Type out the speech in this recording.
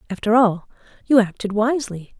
After all, you acted wisely.